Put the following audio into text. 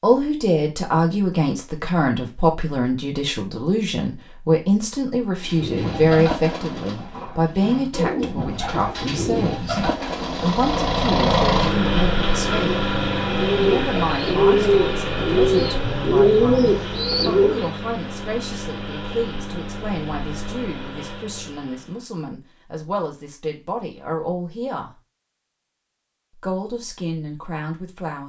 All who dared to argue against the current of popular and judicial delusion were instantly refuted very effectively by being attacked for witchcraft themselves, and once accused there was complete respect. Never mind afterwards, at the present right moment, God will Your Highness graciously be pleased to explain why this Jew, this Christian, and this Mussulman, as well as this dead body, are all here." Gold of skin and crowned with flowers,